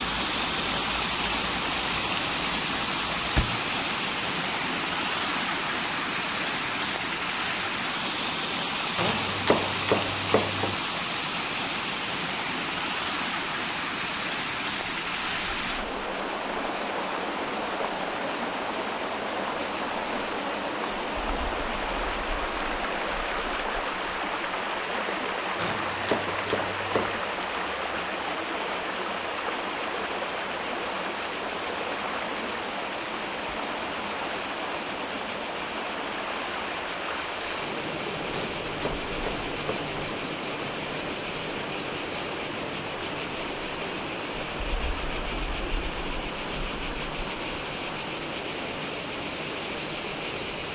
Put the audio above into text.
(no speech)